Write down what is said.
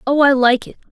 Oh, I like it.